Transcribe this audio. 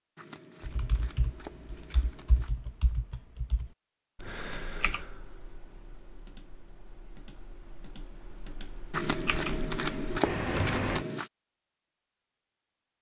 (no speech)